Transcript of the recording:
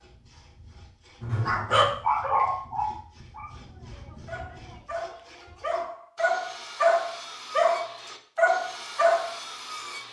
(no speech)